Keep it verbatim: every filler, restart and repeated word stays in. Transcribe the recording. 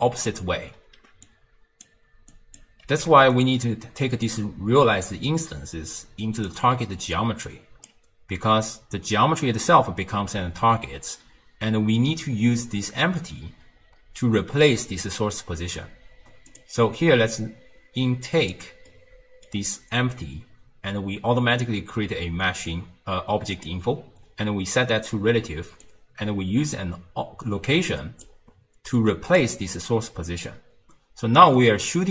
opposite way. That's why we need to take these realized instances into the target geometry, because the geometry itself becomes a target, and we need to use this empty to replace this source position. So here, let's intake this empty, and we automatically create a meshing uh, object info, and we set that to relative, and we use an location to replace this source position. So now we are shooting